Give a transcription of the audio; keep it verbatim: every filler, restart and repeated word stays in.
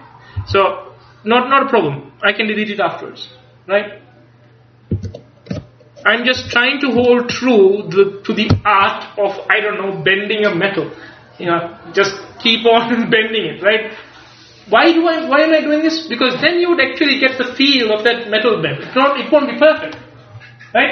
So, not, not a problem. I can delete it afterwards, right? I'm just trying to hold true the, to the art of, I don't know, bending a metal. You know, just keep on bending it, right? Why do I, why am I doing this? Because then you would actually get the feel of that metal bend. It's not, it won't be perfect.